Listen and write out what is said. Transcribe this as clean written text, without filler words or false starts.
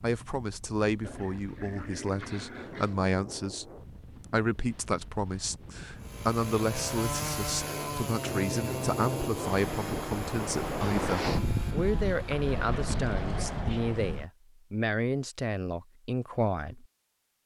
I have promised to lay before you all his letters and my answers. I repeat that promise, and am the less solicitous for that reason to amplify upon the contents of either. Were there any other stones near there? Marion Stanlock inquired.